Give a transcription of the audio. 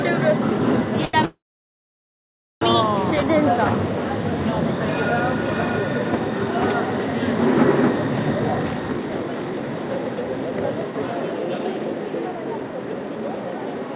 (no speech)